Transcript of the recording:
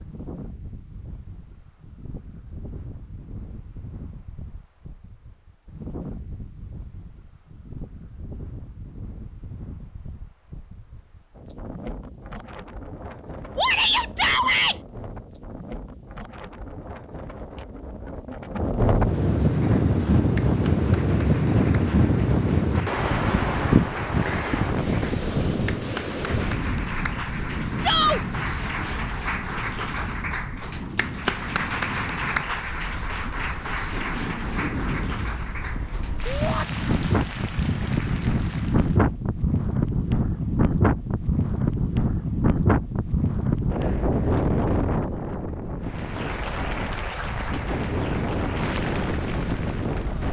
(no speech)